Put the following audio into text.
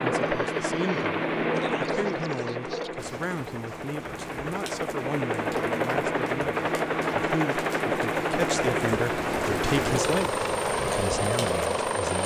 as opposed to seeing him, I carried him away to surround him with neighbors who would not suffer one man to be the master of another, and who, if they could catch the offender, would take his life. But his handmaid was